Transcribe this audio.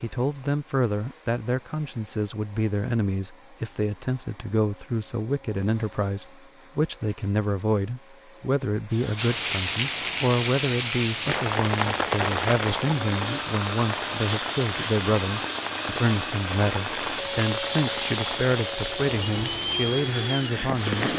He told them further, that their consciences would be their enemies if they attempted to go through so wicked an enterprise, which they can never avoid, whether it be a good conscience, or whether it be such a one as they will have within them when once they have killed their brother, Ernest in the matter. And since she despaired of persuading him, she laid her hands upon him,